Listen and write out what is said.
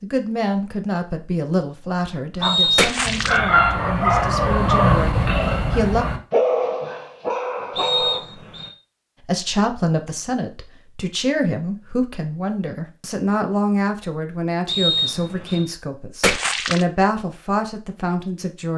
The good man could not but be a little flattered, and if sometimes thereafter in his discouraging work he allowed, as chaplain of the Senate, to cheer him, who can wonder? Not long afterward, when Antiochus overcame Scopas in a battle fought at the fountains of Jordan,